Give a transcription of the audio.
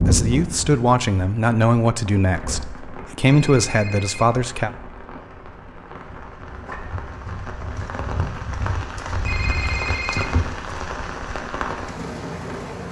As the youth stood watching them, not knowing what to do next, it came into his head that his father's cap.